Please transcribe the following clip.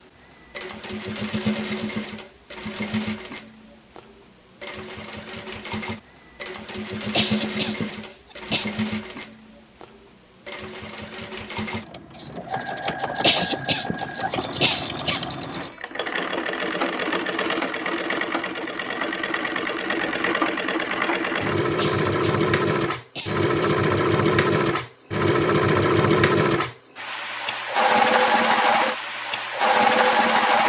(no speech)